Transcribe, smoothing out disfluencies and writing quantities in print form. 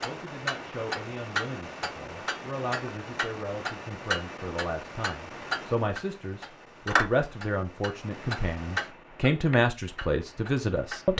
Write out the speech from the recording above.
Those who did not show any unwillingness to go were allowed to visit their relatives and friends for the last time. So my sisters, with the rest of their unfortunate companions, came to master's place to visit us.